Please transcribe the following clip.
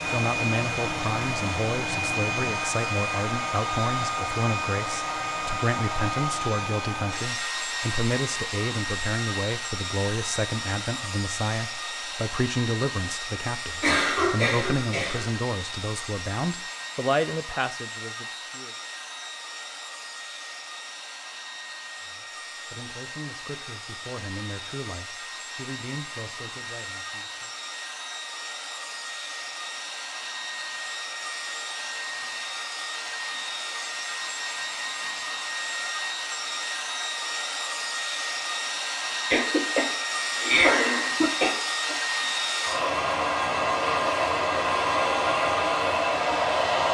Shall not the manifold crimes and horrors of slavery excite more ardent outpourings of the throne of grace, to grant repentance to our guilty country, and permit us to aid in preparing the way for the glorious second advent of the Messiah, by preaching deliverance to the captives, and the opening of the prison doors to those who are bound? The light in the passage was obscured. But in placing the Scriptures before him in their true light, he redeemed those sacred writings from the